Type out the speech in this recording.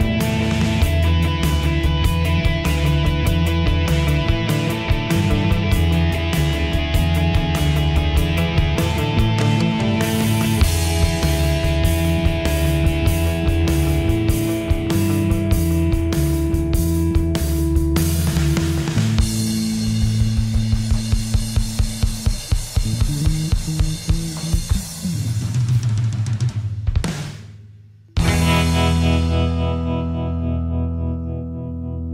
(no speech)